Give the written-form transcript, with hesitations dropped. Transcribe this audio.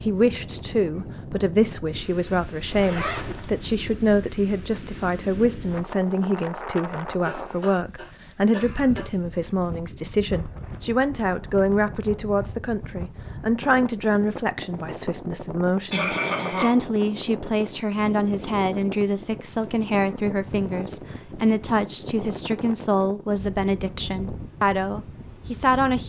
He wished too, but of this wish he was rather ashamed, that she should know that he had justified her wisdom in sending Higgins to him to ask for work, and had repented him of his morning's decision. She went out, going rapidly towards the country, and trying to drown reflection by swiftness of motion. Gently she placed her hand on his head and drew the thick silken hair through her fingers, and the touch to his stricken soul was a benediction. Shadow. He sat on a